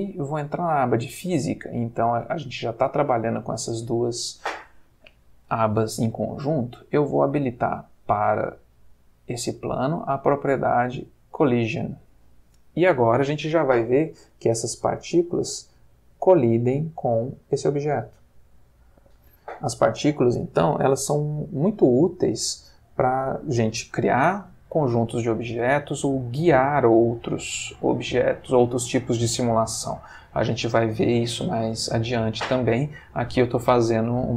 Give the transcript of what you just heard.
eu vou entrar na aba de Física, então a gente já está trabalhando com essas duas abas em conjunto. Eu vou habilitar para esse plano a propriedade Collision. E agora a gente já vai ver que essas partículas colidem com esse objeto. As partículas, então, elas são muito úteis para a gente criar conjuntos de objetos ou guiar outros objetos, outros tipos de simulação. A gente vai ver isso mais adiante também. Aqui eu estou fazendo